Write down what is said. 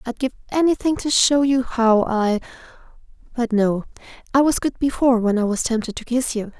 I'd give anything to show you how But no, I was good before when I was tempted to kiss you.